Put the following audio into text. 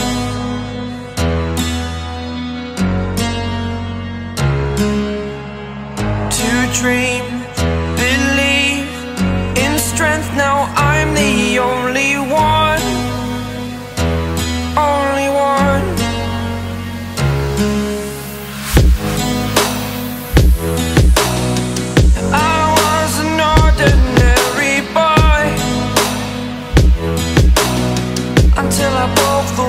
Dream, believe in strength. Now I'm the only one, only one. I was an ordinary boy until I broke the